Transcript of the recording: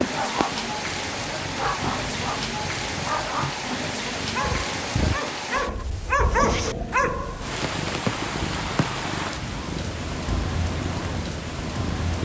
(no speech)